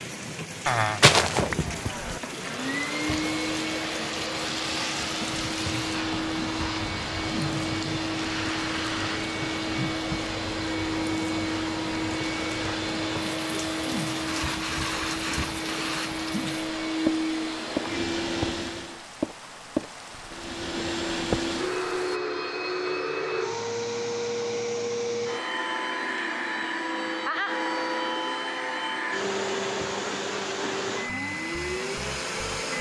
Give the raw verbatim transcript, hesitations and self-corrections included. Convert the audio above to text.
(no speech)